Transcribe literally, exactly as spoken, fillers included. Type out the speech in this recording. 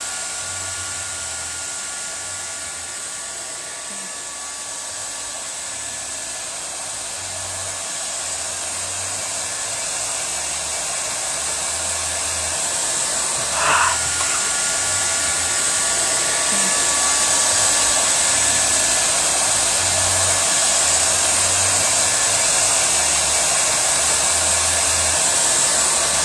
(no speech)